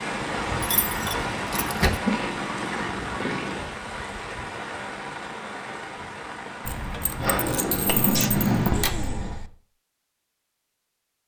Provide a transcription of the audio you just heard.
(no speech)